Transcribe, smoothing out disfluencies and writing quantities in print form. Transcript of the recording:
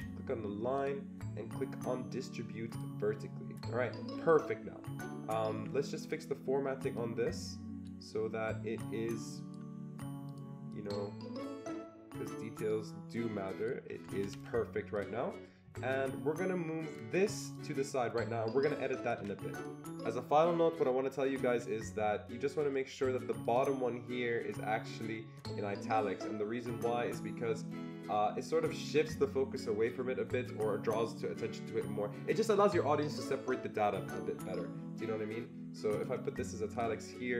click on the line, and click on distribute vertically. Alright, perfect now. Let's just fix the formatting on this so that it is, you know, because details do matter. It is perfect right now. And we're going to move this to the side right now. We're going to edit that in a bit. As a final note, what I want to tell you guys is that you just want to make sure that the bottom one here is actually in italics. And the reason why is because it sort of shifts the focus away from it a bit, or draws attention to it more. It just allows your audience to separate the data a bit better. Do you know what I mean? So if I put this as italics here,